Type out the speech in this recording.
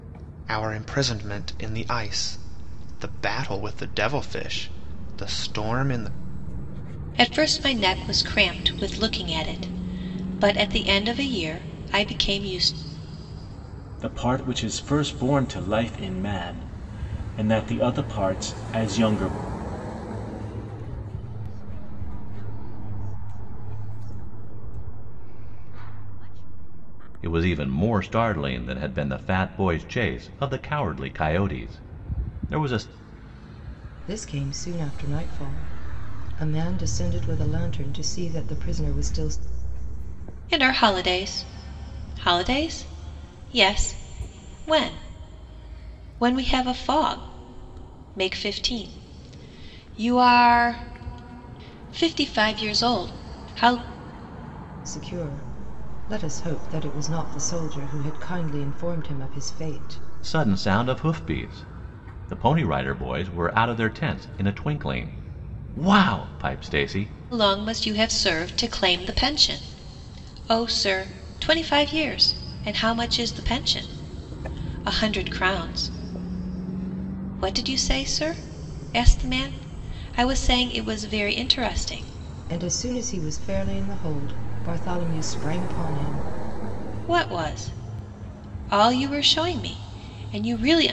Our imprisonment in the ice, the battle with the devilfish, the storm in the... At first my neck was cramped with looking at it, but at the end of a year I became used to the part which is first born to life in man, and that the other parts as younger. It was even more startling than had been the fat boy's chase of the cowardly coyotes. There was a... This came soon after nightfall. A man descended with a lantern to see that the prisoner was still... And our holidays. Holidays? Yes. When? When we have a fog. Make 15. You are 55 years old. How... Secure. Let us hope that it was not the soldier who had kindly informed him of his fate. Sudden sound of hoofbeats. The Pony Rider boys were out of their tents in a twinkling. Wow! Piped Stacy. How long must you have served to claim the pension? Oh, sir, 25 years. And how much is the pension? 100 crowns. What did you say, sir? Asked the man. I was saying it was very interesting. And as soon as he was fairly in the hold, Bartholomew sprang upon him. What was? All you were showing me, and you really